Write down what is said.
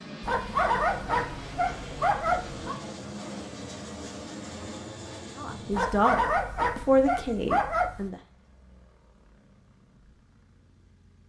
He's dark for the cave and the